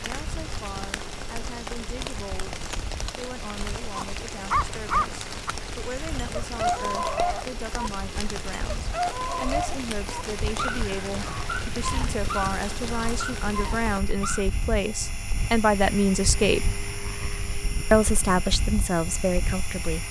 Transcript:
Now so far as had been digable, they went onward along with the down disturbance. But where they met with solid earth, they dug a mine underground, and this in hopes that they should be able to proceed so far as to rise from underground in a safe place, and by that means escape. The girls established themselves very comfortably